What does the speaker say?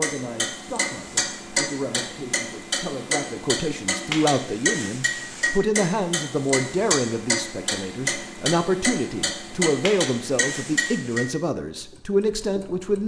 organized stock market with the ramifications of telegraphic quotations throughout the Union, put in the hands of the more daring of these speculators an opportunity to avail themselves of the ignorance of others to an extent which would